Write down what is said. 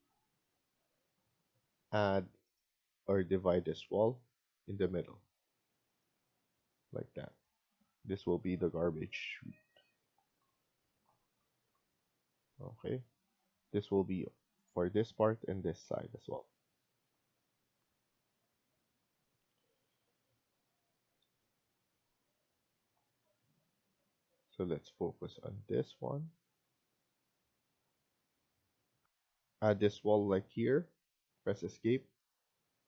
add or divide this wall in the middle, like that. This will be the garbage chute. Okay, this will be for this part and this side as well. So let's focus on this one. Add this wall like here, press escape,